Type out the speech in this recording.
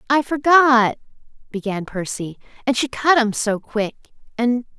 "I forgot," began Percy, "and she cut 'em so quick, and